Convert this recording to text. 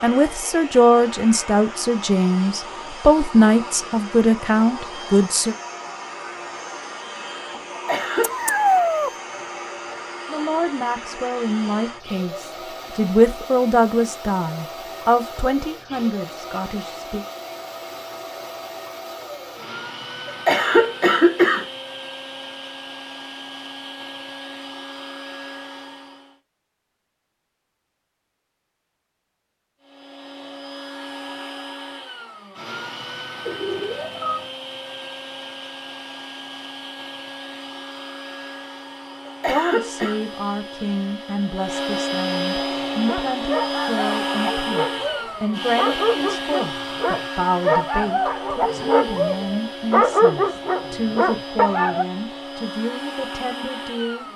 And with Sir George and stout Sir James, both knights of good account, good Sir. The Lord Maxwell in like case did with Earl Douglas die, of 20,000 Scottish speak. God save our King and bless this land, in plenty, joy, and peace, and grant henceforth that foul debate twixt noblemen and cease, to the quarrel then, to view the tender deer